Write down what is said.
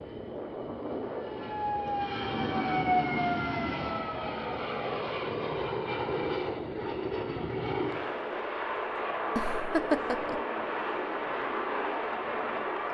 (no speech)